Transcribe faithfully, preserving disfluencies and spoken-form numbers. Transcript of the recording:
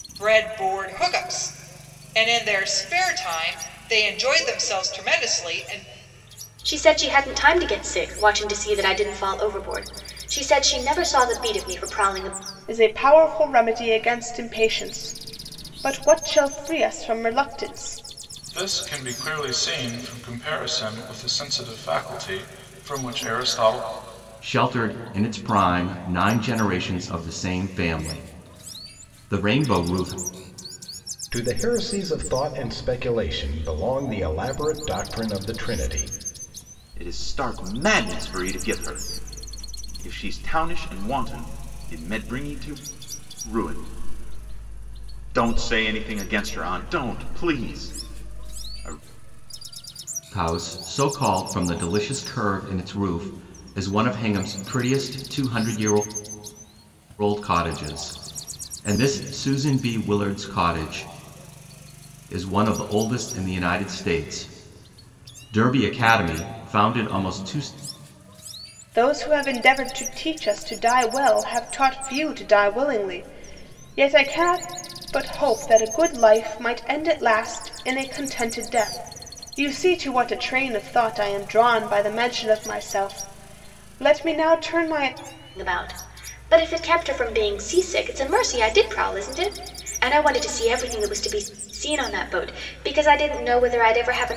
breadboard hookups. And in their spare time, they enjoyed themselves tremendously and... She said she hadn't time to get sick, watching to see that I didn't fall overboard. She said she never saw the beat of me for prowling ab- is a powerful remedy against impatience. But what shall free us from reluctance? This can be clearly seen from comparison with the sensitive faculty from which Aristotle sheltered in its prime nine generations of the same family. The rainbow roof. To the heresies of thought and speculation belong the elaborate doctrine of the Trinity. It is stark madness for you to give her. If she's townish and wanton, it meant bring you to ruin. Don't say anything against her, Aunt. Don't, please. Or... Cows, so called from the delicious curve in its roof, is one of Hingham's prettiest two hundred year old cottages. And this Susan B. Willard's cottage is one of the oldest in the United States. Derby Academy, founded almost two... Those who have endeavored to teach us to die well have taught few to die willingly. Yet I cannot but hope that a good life might end at last in a contented death. You see to what a train of thought I am drawn by the mention of myself. Let me now turn my... about. But if it kept her from being seasick, it's a mercy I did prowl, isn't it? And I wanted to see everything that was to be seen on that boat, because I didn't know whether I'd ever have a